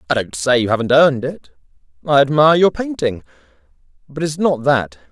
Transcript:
I don't say you haven't earned it. I admire your painting. But it's not that.